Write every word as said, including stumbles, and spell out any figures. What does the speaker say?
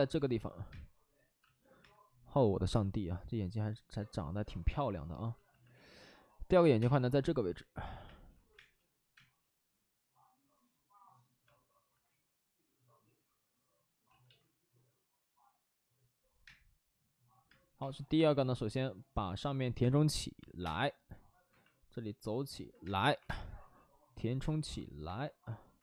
在这个地方。哦，我的上帝啊，这眼睛还还长得挺漂亮的啊。第二个眼睛换呢，在这个位置。好，是第二个呢。首先把上面填充起来，这里走起来，填充起来。